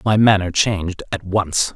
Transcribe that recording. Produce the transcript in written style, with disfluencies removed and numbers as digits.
My manner changed at once.